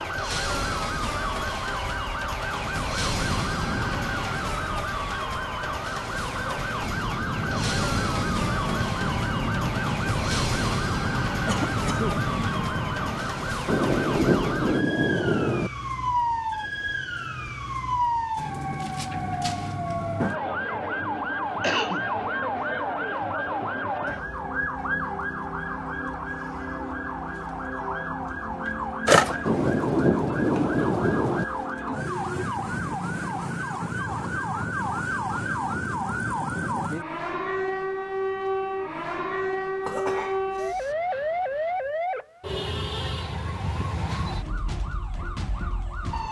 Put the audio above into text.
(no speech)